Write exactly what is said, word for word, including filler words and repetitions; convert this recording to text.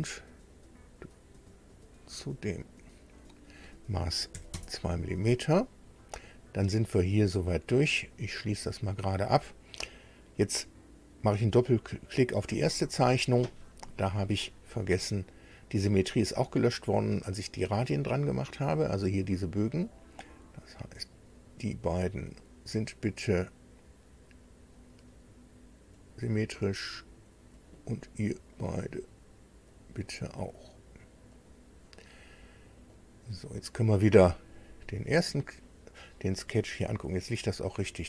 zu dem Maß zwei Millimeter. Dann sind wir hier soweit durch. Ich schließe das mal gerade ab. Jetzt mache ich einen Doppelklick auf die erste Zeichnung. Da habe ich vergessen, die Symmetrie ist auch gelöscht worden, als ich die Radien dran gemacht habe. Also hier diese Bögen. Das heißt, die beiden sind bitte symmetrisch und ihr beide bitte auch. So, jetzt können wir wieder den ersten, den Sketch hier angucken. Jetzt liegt das auch richtig